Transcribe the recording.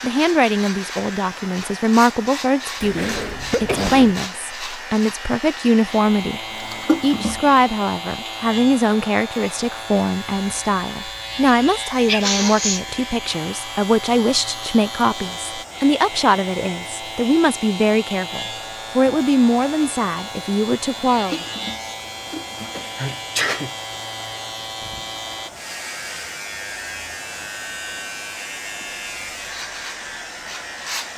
The handwriting of these old documents is remarkable for its beauty, its plainness, and its perfect uniformity. Each scribe, however, having his own characteristic form and style. Now, I must tell you that I am working at 2 pictures, of which I wished to make copies. And the upshot of it is that we must be very careful, for it would be more than sad if you were to quarrel.